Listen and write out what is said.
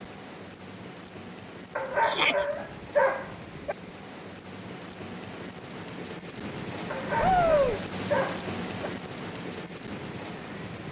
Shit!